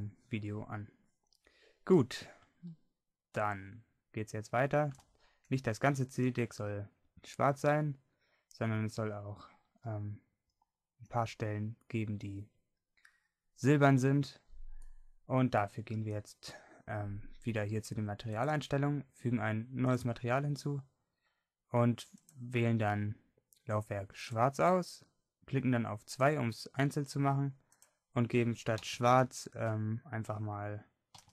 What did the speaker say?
Video an. Gut, dann geht es jetzt weiter. Nicht das ganze CD-Deck soll schwarz sein, sondern es soll auch ein paar Stellen geben, die silbern sind. Und dafür gehen wir jetzt wieder hier zu den Materialeinstellungen, fügen ein neues Material hinzu und wählen dann Laufwerk schwarz aus, klicken dann auf 2, um es einzeln zu machen und geben statt schwarz einfach mal